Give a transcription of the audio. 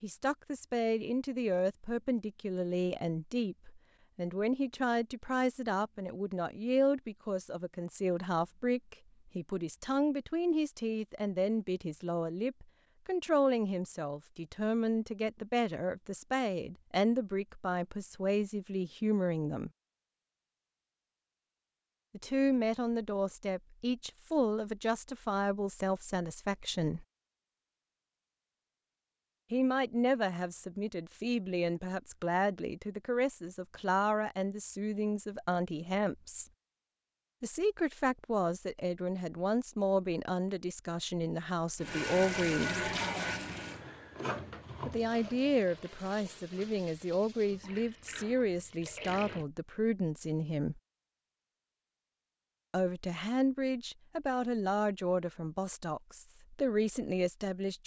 He stuck the spade into the earth perpendicularly and deep, and when he tried to prise it up and it would not yield because of a concealed half brick, he put his tongue between his teeth and then bit his lower lip, controlling himself, determined to get the better of the spade and the brick by persuasively humouring them. The two met on the doorstep, each full of a justifiable self-satisfaction. He might never have submitted feebly and perhaps gladly to the caresses of Clara and the soothings of Auntie Hamps. The secret fact was that Edwin had once more been under discussion in the house of the Orgreaves. But the idea of the price of living as the Orgreaves lived seriously startled the prudence in him. Over to Hanbridge about a large order from Bostocks, the recently established